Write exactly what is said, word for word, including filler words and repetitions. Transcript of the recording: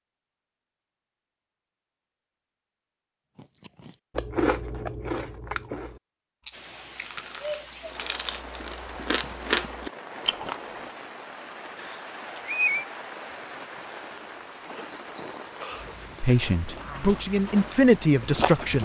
Patient. Approaching an infinity of destruction.